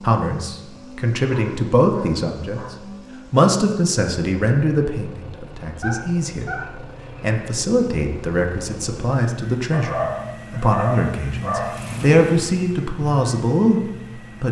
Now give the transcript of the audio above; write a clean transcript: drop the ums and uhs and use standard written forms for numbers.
Commerce, contributing to both these objects, must of necessity render the payment of taxes easier, and facilitate the requisite supplies to the treasury. Upon other occasions, they have received a plausible